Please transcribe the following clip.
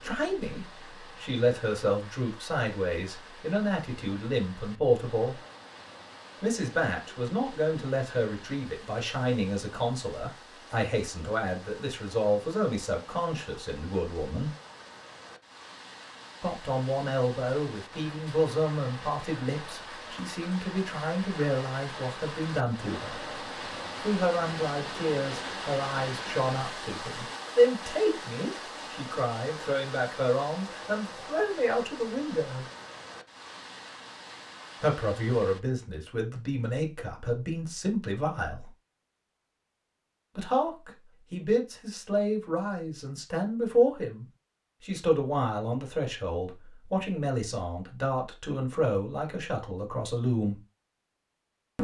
Try me? She let herself droop sideways, in an attitude limp and portable. Mrs. Batch was not going to let her retrieve it by shining as a consoler. I hasten to add that this resolve was only subconscious in the good woman. Propped on one elbow, with heaving bosom and parted lips, she seemed to be trying to realise what had been done to her. Through her undried tears, her eyes shone up to him. "Then take me," she cried, throwing back her arms, "and throw me out of the window." Her bravura business with the demon egg cup had been simply vile. But hark! He bids his slave rise and stand before him. She stood a while on the threshold, watching Melisande dart to and fro like a shuttle across a loom.